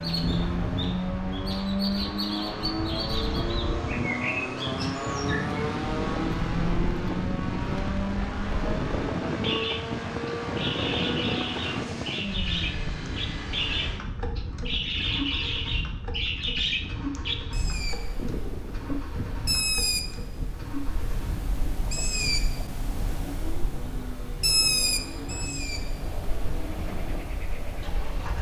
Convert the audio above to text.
(no speech)